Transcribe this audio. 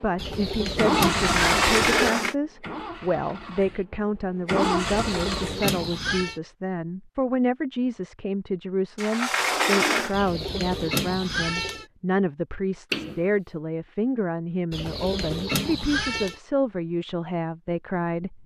But if he said he could not pay the taxes, well, they could count on the Roman governors to settle with Jesus then. For whenever Jesus came to Jerusalem, great crowds gathered round him. None of the priests dared to lay a finger on him in the open. 3 pieces of silver you shall have, they cried.